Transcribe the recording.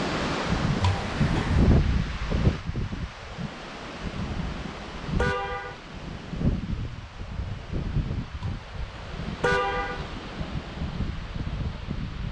(no speech)